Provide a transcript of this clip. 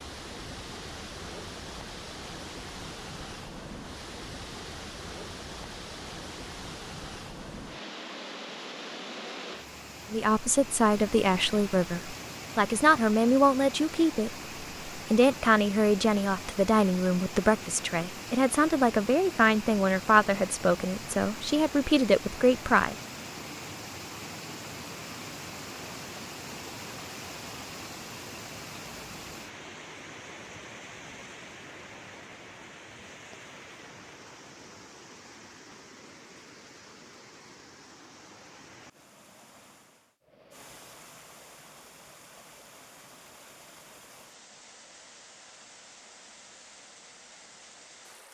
The opposite side of the Ashley River. Like it's not her, Mammy won't let you keep it. And Aunt Connie hurried Jenny off to the dining room with the breakfast tray. It had sounded like a very fine thing when her father had spoken it, so she had repeated it with great pride.